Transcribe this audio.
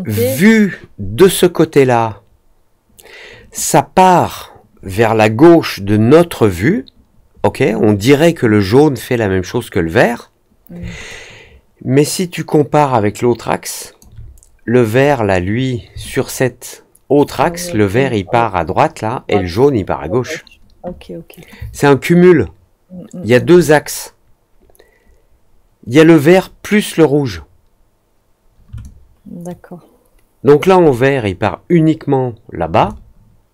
Vu de ce côté-là, ça part vers la gauche de notre vue. Ok, on dirait que le jaune fait la même chose que le vert. Mais si tu compares avec l'autre axe, le vert, là, lui, sur cet autre axe, le vert, il part à droite, là, et le jaune, il part à gauche. C'est un cumul. Il y a deux axes. Il y a le vert plus le rouge. D'accord. Donc là, en vert, il part uniquement là-bas.